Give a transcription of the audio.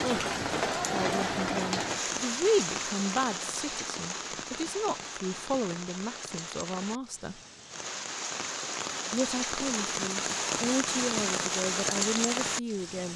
The we become bad citizens, it is not through following the maxims of our master. Yet I promised you only 2 hours ago that I would never see you again.